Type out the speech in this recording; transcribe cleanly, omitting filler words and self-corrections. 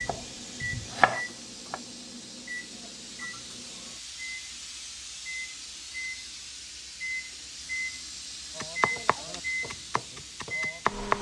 (no speech)